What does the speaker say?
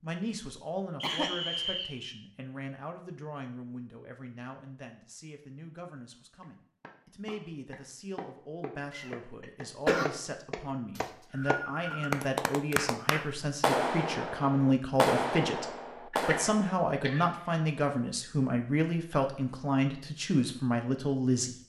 My niece was all in a flutter of expectation and ran out of the drawing-room window every now and then to see if the new governess was coming. It may be that the seal of old bachelorhood is already set upon me, and that I am that odious and hypersensitive creature commonly called a fidget, but somehow I could not find the governess whom I really felt inclined to choose for my little Lizzie.